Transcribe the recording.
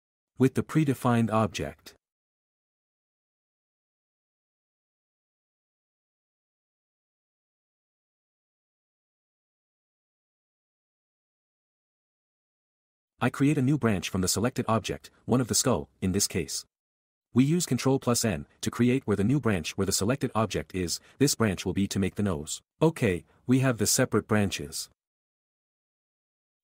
with the predefined object. I create a new branch from the selected object, one of the skull, in this case. We use Ctrl+N to create where the new branch where the selected object is. This branch will be to make the nose. Okay, we have the separate branches.